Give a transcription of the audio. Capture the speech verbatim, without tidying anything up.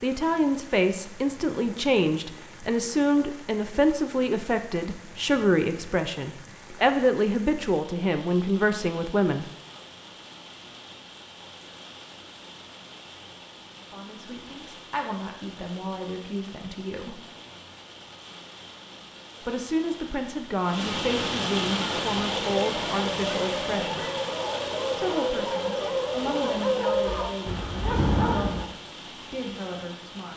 The Italian's face instantly changed and assumed an offensively affected, sugary expression, evidently habitual to him when conversing with women. "Are my sweetmeats? I will not eat them while I refuse them to you." But as soon as the prince had gone, his face resumed its former cold, artificial expression. Several persons, among them the elderly lady who had just come from him, did, however, smile.